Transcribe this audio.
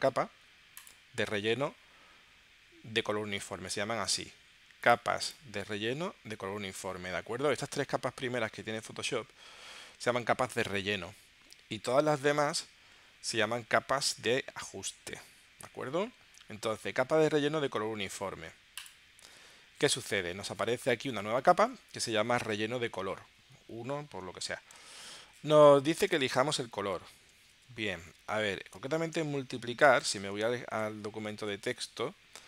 capa de relleno de color uniforme, se llaman así, capas de relleno de color uniforme, ¿de acuerdo? Estas 3 capas primeras que tiene Photoshop se llaman capas de relleno y todas las demás se llaman capas de ajuste, ¿de acuerdo? Entonces, capa de relleno de color uniforme. ¿Qué sucede? Nos aparece aquí una nueva capa que se llama relleno de color, 1 por lo que sea. Nos dice que elijamos el color. Bien, a ver, concretamente en multiplicar, si me voy al documento de texto,